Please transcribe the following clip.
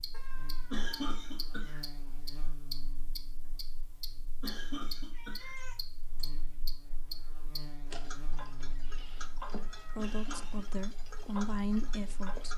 Product of their combined effort.